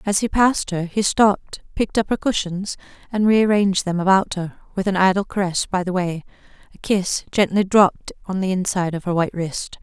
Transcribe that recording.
As he passed her, he stopped, picked up her cushions, and rearranged them about her, with an idle caress by the way, a kiss gently dropped on the inside of her white wrist.